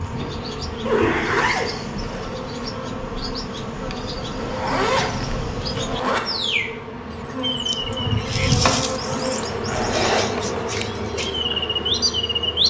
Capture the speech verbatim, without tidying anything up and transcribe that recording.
(no speech)